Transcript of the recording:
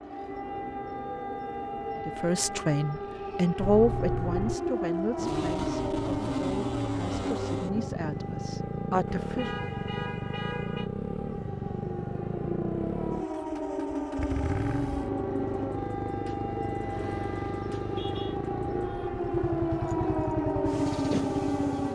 The first train and drove at once to Randall's place on the road to ask for Sydney's address.